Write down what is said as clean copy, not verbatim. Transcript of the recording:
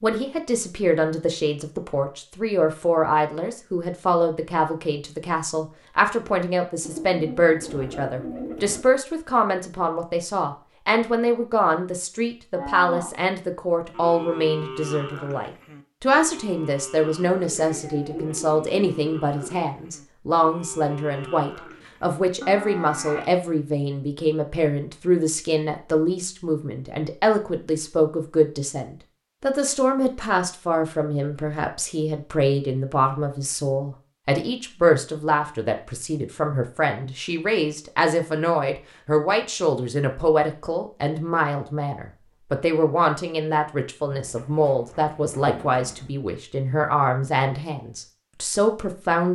When he had disappeared under the shades of the porch, 3 or 4 idlers, who had followed the cavalcade to the castle, after pointing out the suspended birds to each other, dispersed with comments upon what they saw, and when they were gone, the street, the palace, and the court all remained deserted alike. To ascertain this, there was no necessity to consult anything but his hands, long, slender, and white, of which every muscle, every vein became apparent through the skin at the least movement, and eloquently spoke of good descent. That the storm had passed far from him, perhaps he had prayed in the bottom of his soul. At each burst of laughter that proceeded from her friend, she raised, as if annoyed, her white shoulders in a poetical and mild manner. But they were wanting in that richfulness of mould that was likewise to be wished in her arms and hands. So profound